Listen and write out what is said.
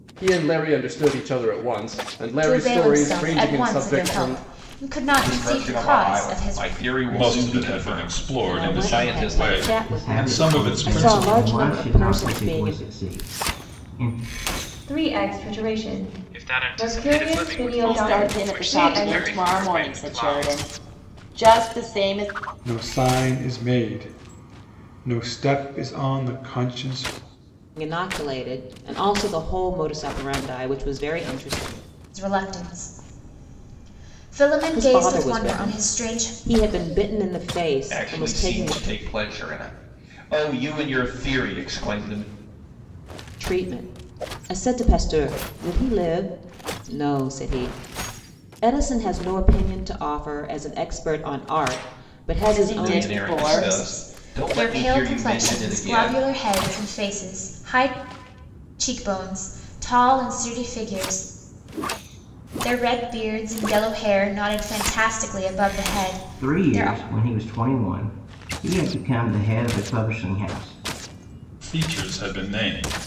He and Larry understood each other at once, and Larry's stories ranging in subjects from... could not conceive the cause of his... My theory most of it had been explored in a scientific way, and some of its principles... I saw a large number of persons being... 3x perturbation. If that Mercurius video starts in at the top of tomorrow morning, said Sheridan. Just the same as... No sign is made. No step is on the conscience. Inoculated, and also the whole modus operandi, which was very interesting. His reluctance. Philemon gazed with wonder on his strange... He had been bitten in the face and was taking... to take pleasure in it. Oh, you and your theory, exclaimed the... Treatment. I said to Pasteur, would he live? No, said he. Edison has no opinion to offer as an expert on art, but has his own... Their pale complexions, globular heads and faces, high cheekbones, tall and sturdy figures. Their red beards and yellow hair nodded fantastically above the head. 3 years, when he was 21, he had become the head of a publishing house. Features had been named.